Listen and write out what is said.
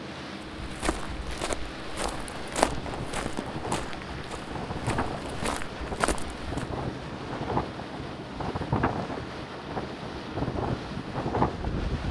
(no speech)